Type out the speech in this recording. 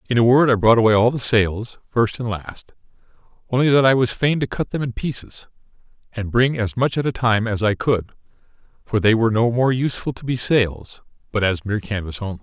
In a word, I brought away all the sails, first and last, only that I was fain to cut them in pieces, and bring as much at a time as I could, for they were no more useful to be sails, but as mere canvas only.